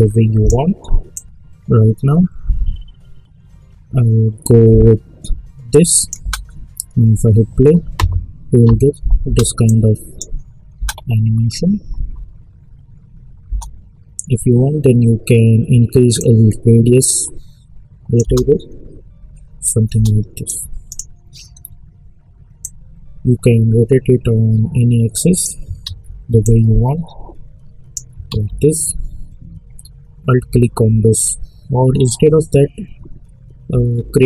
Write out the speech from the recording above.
the way you want. Right now I will go with this, and if I hit play we will get this kind of animation. If you want, then you can increase the radius a little bit, something like this. You can rotate it on any axis the way you want, like this. I'll click on this, or instead of that create